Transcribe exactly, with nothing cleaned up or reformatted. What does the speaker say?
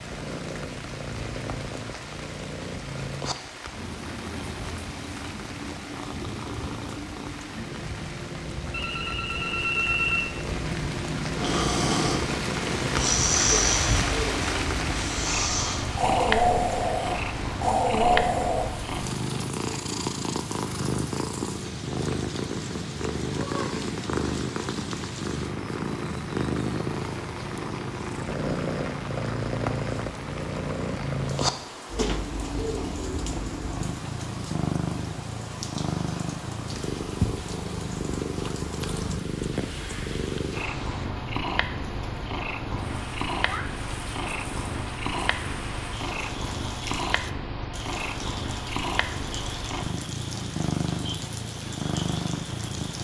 (no speech)